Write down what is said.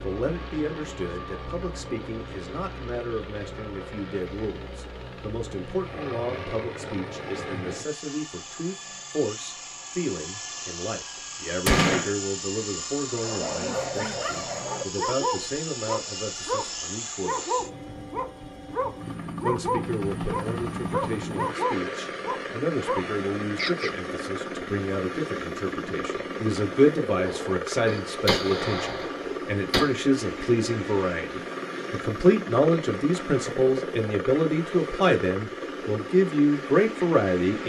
Well, let it be understood that public speaking is not a matter of mastering a few dead rules. The most important law of public speech is the necessity for truth, force, feeling, and life. The average maker will deliver the foregoing line with about the same amount of emphasis on each word. One speaker will put one interpretation of the speech. Another speaker will use different emphasis to bring out a different interpretation. It is a good device for exciting special attention, and it furnishes a pleasing variety. A complete knowledge of these principles and the ability to apply them will give you great variety